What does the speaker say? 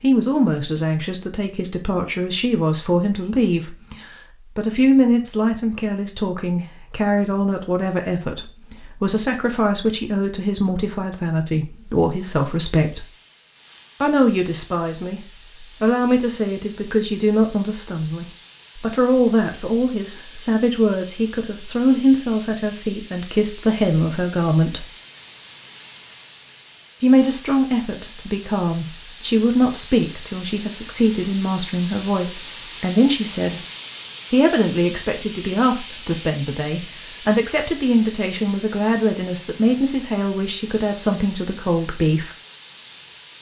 He was almost as anxious to take his departure as she was for him to leave, but a few minutes' light and careless talking, carried on at whatever effort, was a sacrifice which he owed to his mortified vanity, or his self-respect. "I know you despise me. Allow me to say it is because you do not understand me." But for all that, for all his savage words, he could have thrown himself at her feet and kissed the hem of her garment. He made a strong effort to be calm. She would not speak till she had succeeded in mastering her voice, and then she said, he evidently expected to be asked to spend the day, and accepted the invitation with a glad readiness that made Mrs. Hale wish she could add something to the cold beef.